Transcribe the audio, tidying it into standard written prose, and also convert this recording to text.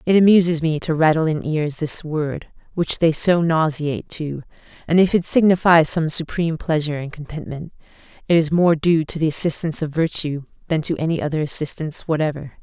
It amuses me to rattle in ears this word, which they so nauseate to, and if it signifies some supreme pleasure and contentment, it is more due to the assistance of virtue than to any other assistance whatever.